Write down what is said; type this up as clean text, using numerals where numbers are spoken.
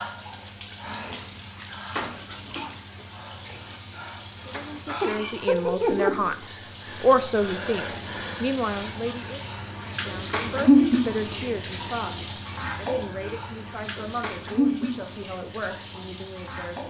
Security animals in their haunts, or so you think. Meanwhile, Lady birds consider cheers and sobs. At any rate, it can be tried for a moment, so we shall see how it works when you believe there's